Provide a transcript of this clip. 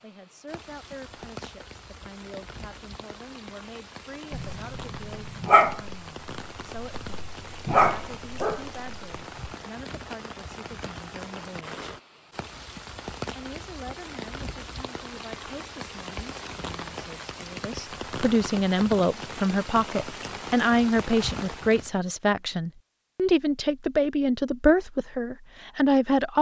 They had served out their apprenticeships, the kind the old captain told them, and were made free of the nautical guilds in no time now. So it proved, for after these 2 bad days, none of the party were sick again during the voyage. "And here's a letter, ma'am, which has come for you by post this morning," said the Nassau stewardess, producing an envelope from her pocket, and eyeing her patient with great satisfaction. "She didn't even take the baby into the berth with her, and I have had